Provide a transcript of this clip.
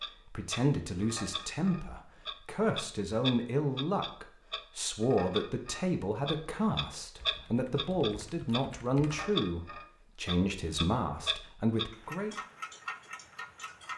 pretended to lose his temper, cursed his own ill luck, swore that the table had a cast, and that the balls did not run true, changed his mast, and with great